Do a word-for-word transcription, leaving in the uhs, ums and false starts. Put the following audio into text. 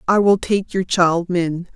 I will take your child, Min.